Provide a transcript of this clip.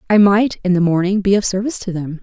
I might, in the morning, be of service to them.